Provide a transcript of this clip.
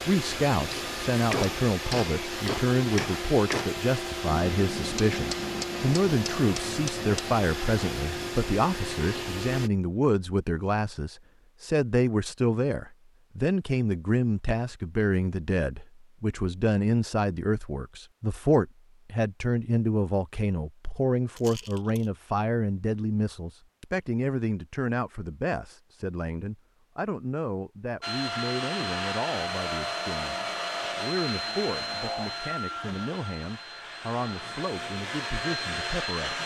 3 scouts sent out by Colonel Talbot returned with reports that justified his suspicions. The Northern troops ceased their fire presently, but the officers, examining the woods with their glasses, said they were still there. Then came the grim task of burying the dead, which was done inside the earthworks. The fort had turned into a volcano, pouring forth a rain of fire and deadly missiles. "Expecting everything to turn out for the best," said Langdon. "I don't know that we've made anything at all by the exchange. We're in the fort, but the mechanics and the mill hands are on the slope in a good position to pepper us.